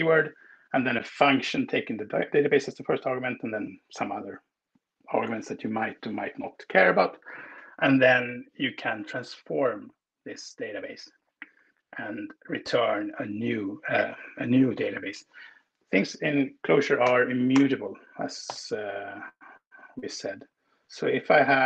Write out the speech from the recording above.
keyword, and then a function taking the database as the first argument, and then some other arguments that you might or might not care about. And then you can transform this database and return a new database. Things in Clojure are immutable, as we said. So if I